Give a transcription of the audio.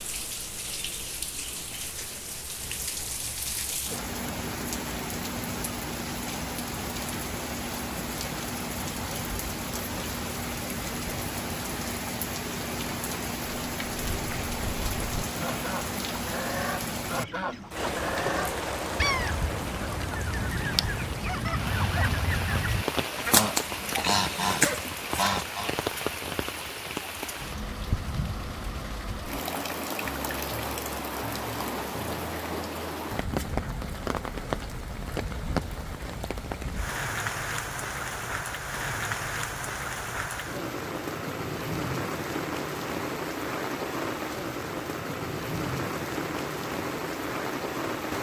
(no speech)